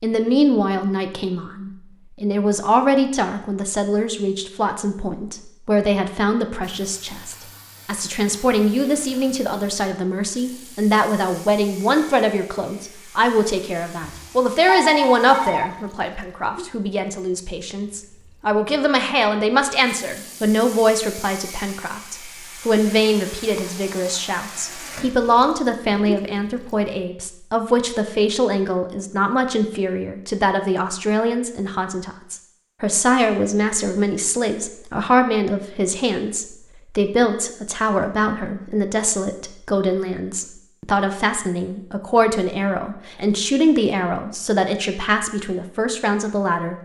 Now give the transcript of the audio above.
In the meanwhile, night came on, and it was already dark when the settlers reached Flotsam Point, where they had found the precious chest. As to transporting you this evening to the other side of the Mersey, and that without wetting one thread of your clothes, I will take care of that." "Well, if there is anyone up there," replied Pencroft, who began to lose patience, "I will give them a hail, and they must answer." But no voice replied to Pencroft, who in vain repeated his vigorous shouts. He belonged to the family of anthropoid apes, of which the facial angle is not much inferior to that of the Australians and Hottentots. Her sire was master of many slaves, a hard man of his hands. They built a tower about her in the desolate Golden Lands, thought of fastening a cord to an arrow, and shooting the arrow so that it should pass between the first rounds of the ladder